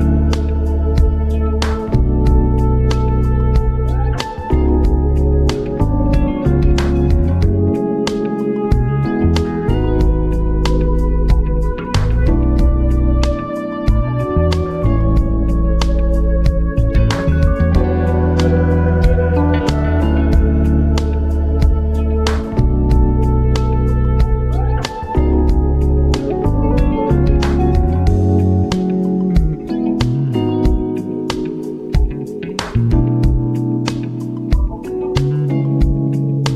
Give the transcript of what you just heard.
(no speech)